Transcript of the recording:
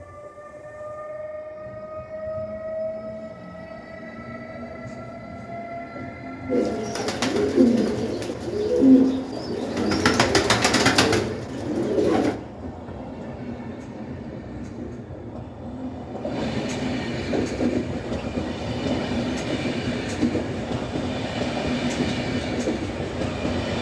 (no speech)